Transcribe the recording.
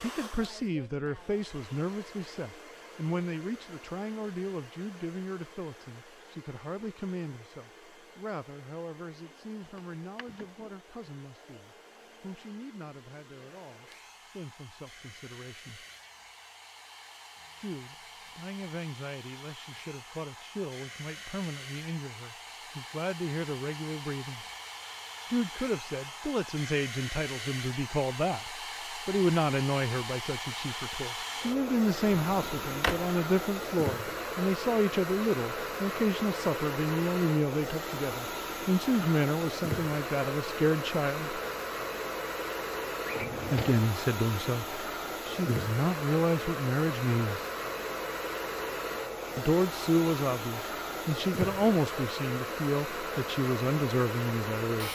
He could perceive that her face was nervously set, and when they reached the trying ordeal of Jude giving her to Phillotson, she could hardly command herself. Rather, however, as it seemed from her knowledge of what her cousin must feel, whom she need not have had there at all, than from self-consideration. Jude, dying of anxiety lest she should have caught a chill which might permanently injure her, was glad to hear the regular breathing. Jude could have said Phillotson's age entitles him to be called that, but he would not annoy her by such a cheap retort. She lived in the same house with him, but on a different floor, and they saw each other little, the occasional supper being the only meal they took together, and Sue's manner was something like that of a scared child. Again he said to himself, she does not realize what marriage means. Adored Sue was obvious, and she could almost be seen to feel that she was undeserving of his adoration.